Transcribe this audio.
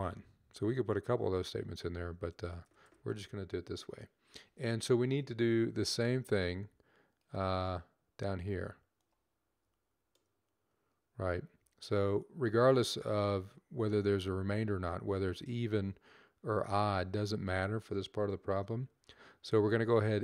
1. So we could put a couple of those statements in there, but we're just going to do it this way. And so we need to do the same thing down here. Right. So regardless of whether there's a remainder or not, whether it's even or odd, doesn't matter for this part of the problem. So we're going to go ahead